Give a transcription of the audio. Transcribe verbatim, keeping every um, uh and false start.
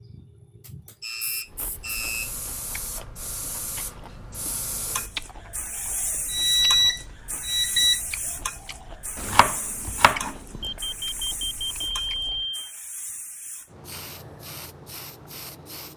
(no speech)